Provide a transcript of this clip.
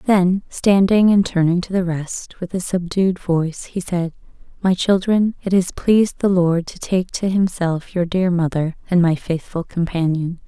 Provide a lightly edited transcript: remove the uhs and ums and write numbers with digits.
Then, standing and turning to the rest with a subdued voice, he said, "My children, it has pleased the Lord to take to himself your dear mother and my faithful companion.